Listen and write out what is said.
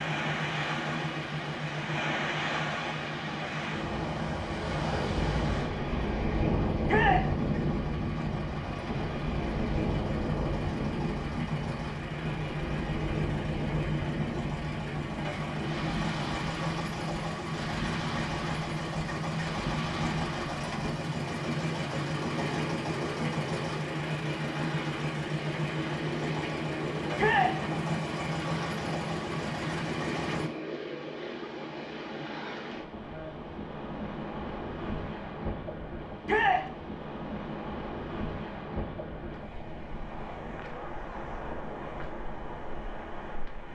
(no speech)